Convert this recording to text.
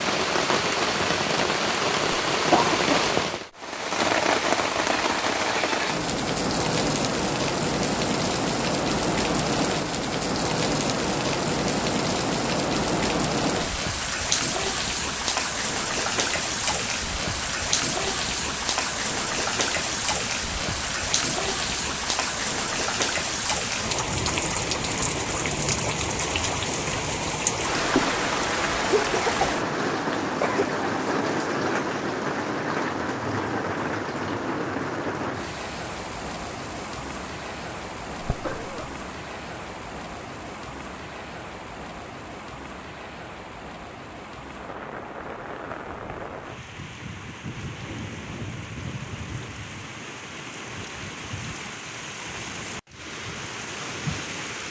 (no speech)